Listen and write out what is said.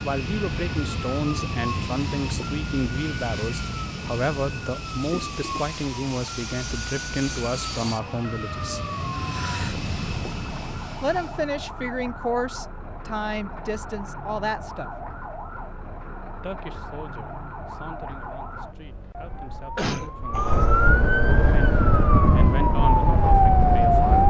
While we were breaking stones and fronting squeaking wheelbarrows, however, the most disquieting rumors began to drift into us from our home villages. Let him finish figuring course, time, distance, all that stuff. A Turkish soldier, sauntering along the street, helped himself to food from the basket and went on without offering to pay a fare.